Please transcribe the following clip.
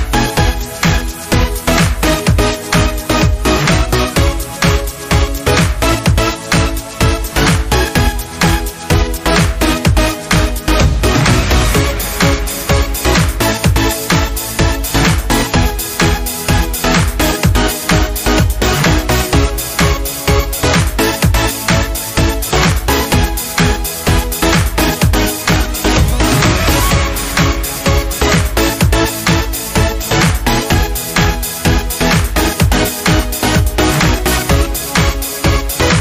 (no speech)